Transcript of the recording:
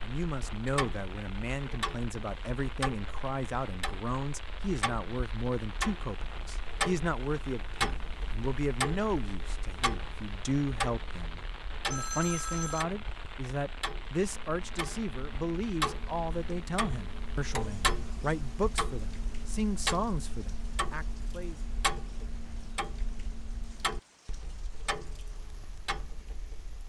And you must know that when a man complains about everything and cries out and groans, he is not worth more than 2 kopecks. He is not worthy of pity, and will be of no use to you if you do help him. And the funniest thing about it is that this arch-deceiver believes all that they tell him. Commercial them, write books for them, sing songs for them, act plays.